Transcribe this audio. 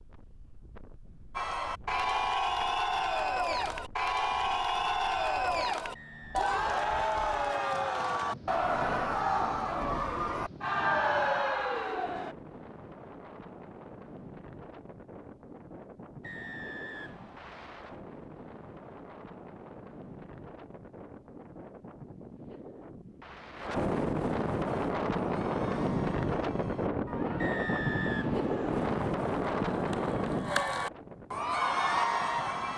(no speech)